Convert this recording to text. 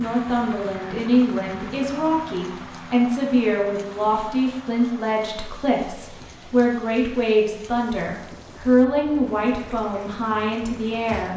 Northumberland in England is rocky and severe, with lofty flint-ledged cliffs where great waves thunder, hurling the white foam high into the air.